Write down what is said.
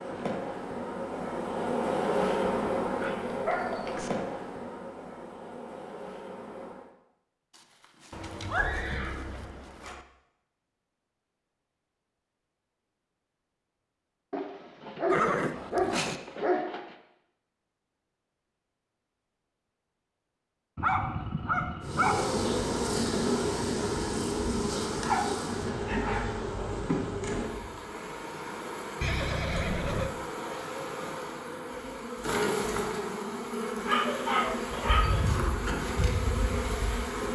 (no speech)